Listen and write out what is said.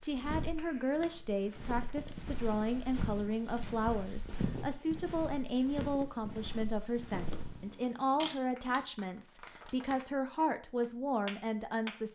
She had in her girlish days practised the drawing and colouring of flowers, a suitable and amiable accomplishment of her sex, and in all her attachments, because her heart was warm and unsuspicious.